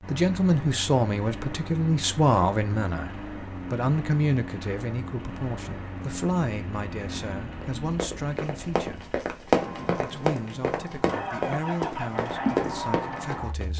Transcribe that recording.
The gentleman who saw me was particularly suave in manner, but uncommunicative in equal proportion. The fly, my dear sir, has one striking feature. Its wings are typical of the aerial powers of the psychic faculties.